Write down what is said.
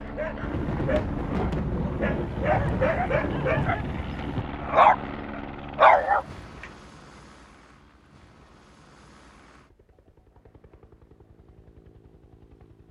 (no speech)